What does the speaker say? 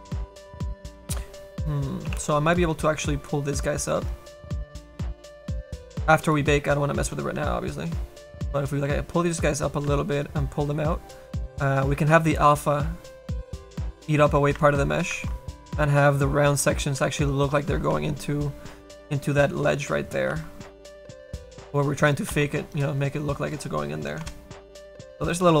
So I might be able to actually pull these guys up after we bake. I don't want to mess with it right now, obviously. But if we like pull these guys up a little bit and pull them out, we can have the alpha eat up away part of the mesh and have the round sections actually look like they're going into that ledge right there, where we're trying to fake it, you know, make it look like it's going in there. So there's a